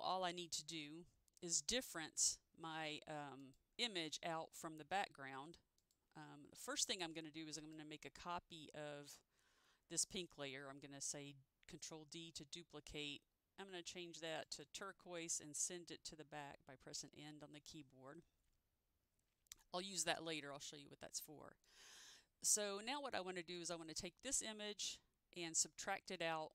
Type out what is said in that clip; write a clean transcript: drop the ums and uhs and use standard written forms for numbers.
all I need to do is difference my image out from the background. The first thing I'm going to do is I'm going to make a copy of this pink layer. I'm going to say Control D to duplicate. I'm going to change that to turquoise and send it to the back by pressing End on the keyboard. I'll use that later. I'll show you what that's for. So now what I want to do is I want to take this image and subtract it out